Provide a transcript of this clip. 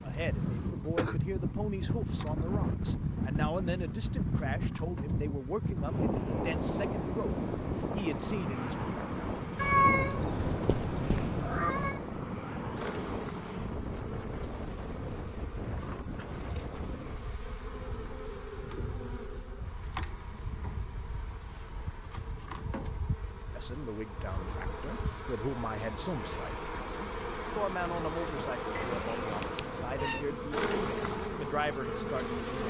Ahead of him, the boy could hear the pony's hoofs on the rocks, and now and then a distant crash told him they were working up into the dense second growth he had seen in his vision. The Wigtown tractor, with whom I had some slight encounter, saw a man on a motorcycle go up on the opposite side and peered through the window. The driver had started to